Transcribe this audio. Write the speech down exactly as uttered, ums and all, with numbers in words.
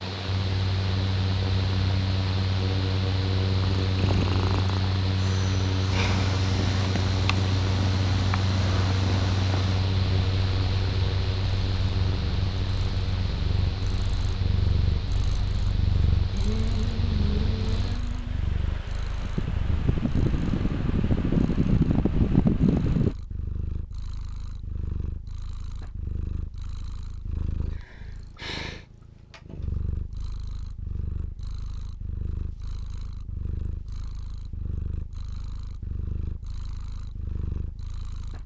(no speech)